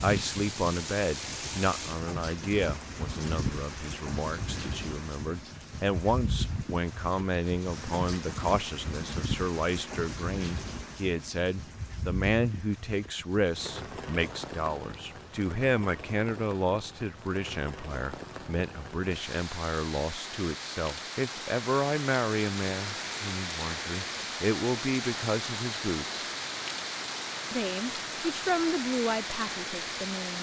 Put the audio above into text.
I sleep on a bed, not on an idea, was another of his remarks that she remembered. And once, when commenting upon the cautiousness of Sir Leicester Grain, he had said, "The man who takes risks makes dollars." To him, a Canada lost to the British Empire meant a British Empire lost to itself. "If ever I marry a man," continued Marjorie, "it will be because of his boots." Fame, which from the blue-eyed Pappy takes the name.